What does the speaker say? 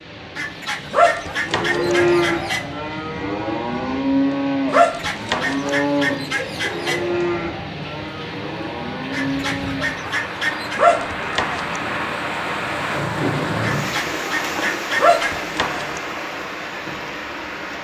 (no speech)